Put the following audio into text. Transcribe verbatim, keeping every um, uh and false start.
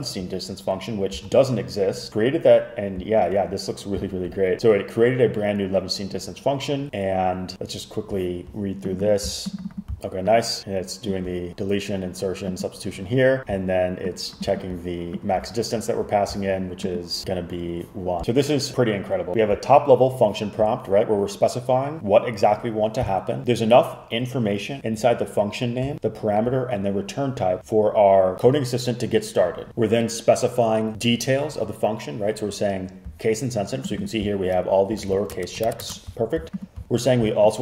unseen distance function, which doesn't exist. Created that, and yeah, yeah, this looks really, really great. So it created a brand new Levenshtein distance function, and let's just quickly read through this. Okay, nice. And it's doing the deletion, insertion, substitution here. And then it's checking the max distance that we're passing in, which is going to be one. So this is pretty incredible. We have a top level function prompt, right, where we're specifying what exactly we want to happen. There's enough information inside the function name, the parameter, and the return type for our coding assistant to get started. We're then specifying details of the function, right? So we're saying case insensitive. So you can see here we have all these lowercase checks. Perfect. We're saying we also